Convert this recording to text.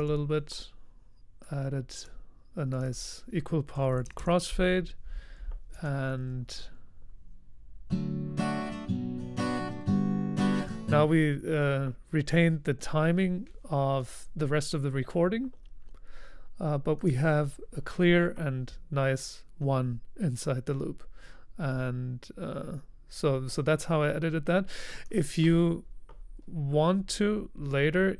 a little bit, added a nice equal powered crossfade, and now we retained the timing of the rest of the recording, but we have a clear and nice one inside the loop. And so that's how I edited that. If you want to later,